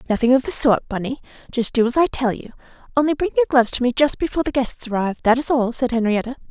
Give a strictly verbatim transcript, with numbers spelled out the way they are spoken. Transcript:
Nothing of the sort, Bunny. Just do as I tell you. Only bring your gloves to me just before the guests arrive. That is all, said Henrietta.